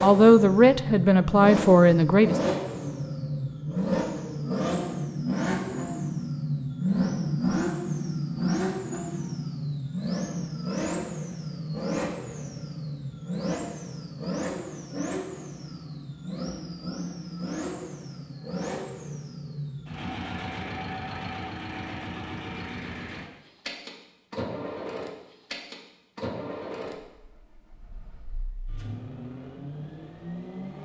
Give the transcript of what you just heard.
Although the writ had been applied for in the greatest